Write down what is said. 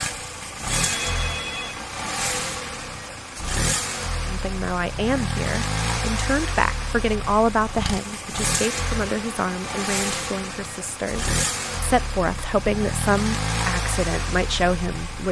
Now I am here, and turned back, forgetting all about the hens, which escaped from under his arm and ran to join her sisters. Set forth, hoping that some accident might show him